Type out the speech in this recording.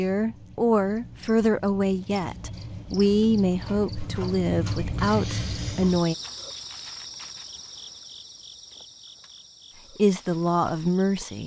Here or further away yet, we may hope to live without annoyance. Is the law of mercy.